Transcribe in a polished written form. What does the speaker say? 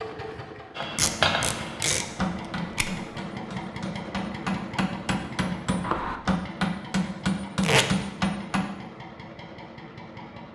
(no speech)